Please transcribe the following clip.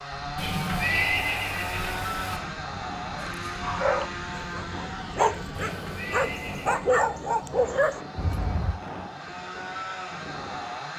(no speech)